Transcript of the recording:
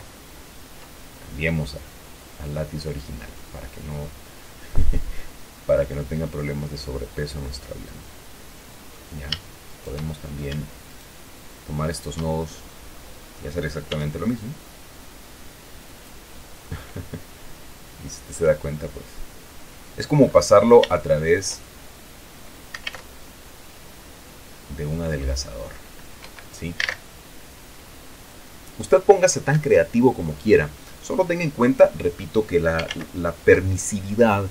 Cambiemos al látiz original para que no tenga problemas de sobrepeso en nuestro avión. Ya podemos también tomar estos nodos y hacer exactamente lo mismo. Y si usted se da cuenta, pues es como pasarlo a través de un adelgazador, ¿sí? Usted póngase tan creativo como quiera. Solo tenga en cuenta, repito, que la permisividad